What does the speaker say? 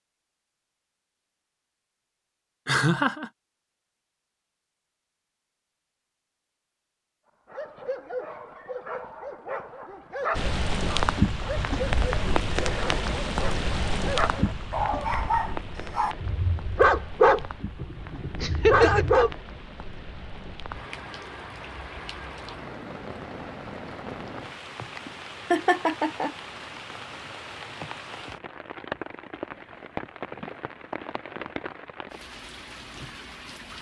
(no speech)